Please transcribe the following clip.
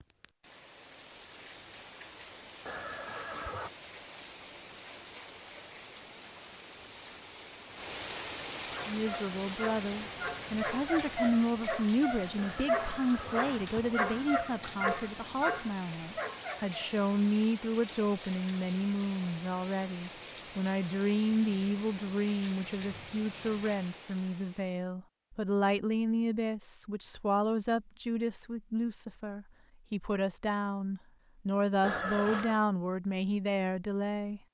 Miserable brothers. And her cousins are coming over from Newbridge in a big pung sleigh to go to the debating club concert at the hall tomorrow night. Had shown me through its opening many moons already, when I dreamed the evil dream which of the future rent for me the veil. But lightly in the abyss which swallows up Judas with Lucifer he put us down, nor thus bowed downward may he there delay.